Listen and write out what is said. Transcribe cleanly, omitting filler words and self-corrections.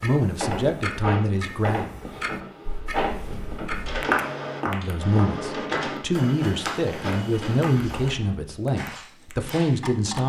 moment of subjective time that is gravity. One of those moments, 2 meters thick and with no indication of its length, the flames didn't stop.